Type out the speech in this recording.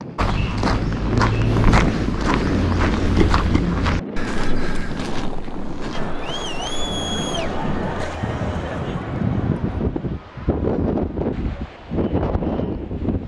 (no speech)